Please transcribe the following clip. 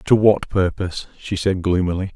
"To what purpose?" she said gloomily.